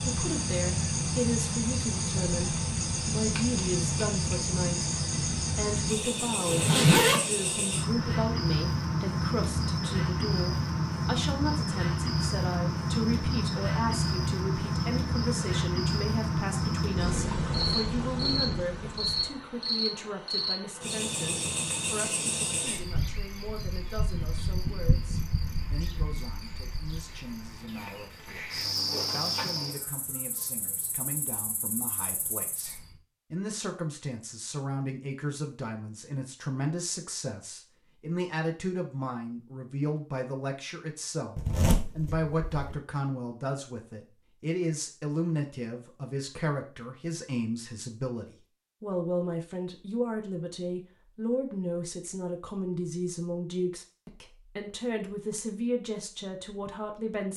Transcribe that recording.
We'll put it there. It is for you to determine. My duty is done for tonight. And with a bow from the group about me and crossed to the door, I shall not attempt, said I, to repeat or ask you to repeat any conversation which may have passed between us, for you will remember it was too quickly interrupted by Mr. Benson for us to succeed in uttering more than a dozen or so words. Then he goes on, taking his chains as a matter of course. Thou shalt meet a company of singers coming down from the high place. In the circumstances surrounding Acres of Diamonds and its tremendous success, in the attitude of mind revealed by the lecture itself, and by what Dr. Conwell does with it, it is illuminative of his character, his aims, his ability. Well, my friend, you are at liberty. Lord knows it's not a common disease among dukes. And turned with a severe gesture toward Hartley Benson.